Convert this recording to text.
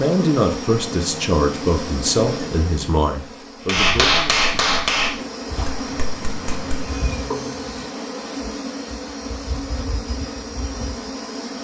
Man did not first discharge both himself and his mind of the burden.